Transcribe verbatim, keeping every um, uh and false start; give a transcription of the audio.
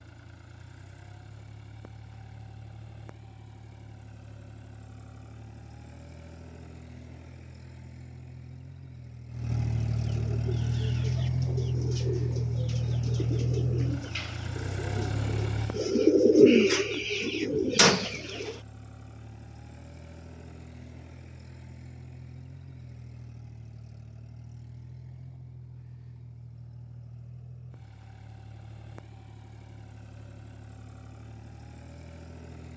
(no speech)